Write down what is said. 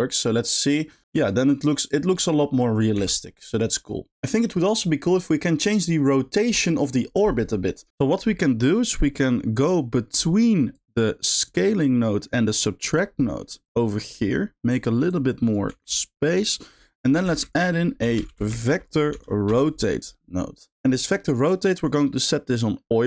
works. So let's see. Yeah, then it looks a lot more realistic. So that's cool. I think it would also be cool if we can change the rotation of the orbit a bit. So what we can do is we can go between the scaling node and the subtract node over here, make a little bit more space. And then let's add in a vector rotate node. And this vector rotate, we're going to set this on oil.